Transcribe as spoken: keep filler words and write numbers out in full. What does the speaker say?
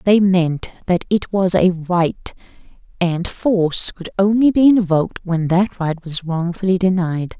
They meant that it was a right, and force could only be invoked when that right was wrongfully denied.